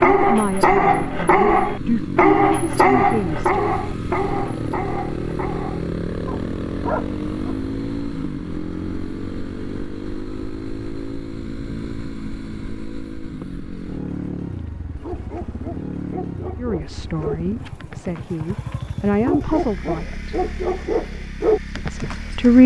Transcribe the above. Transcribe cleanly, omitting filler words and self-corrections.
Curious story, said he, and I am puzzled by it. To read